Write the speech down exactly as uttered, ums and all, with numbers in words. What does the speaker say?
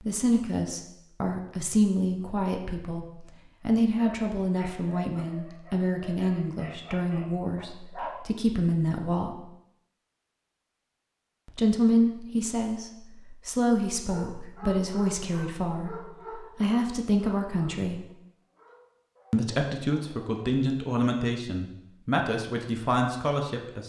The Senecas are a seemingly quiet people, and they'd had trouble enough from white men, American and English, during the wars, to keep them in that walk. "Gentlemen," he says, slow he spoke, but his voice carried far, "I have to think of our country." Its aptitude for contingent ornamentation, matters which define scholarship as